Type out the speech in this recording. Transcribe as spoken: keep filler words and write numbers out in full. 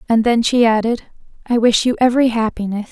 And then she added, "I wish you every happiness."